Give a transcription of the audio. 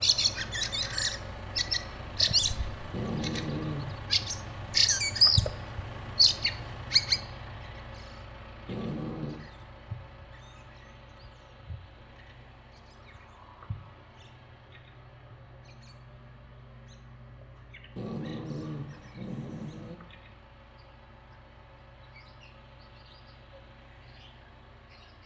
(no speech)